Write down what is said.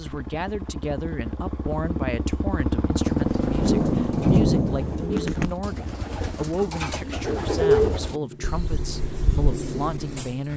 were gathered together and upborne by a torrent of instrumental music like the music of an organ, a woven texture of sounds, full of trumpets, full of flaunting banners,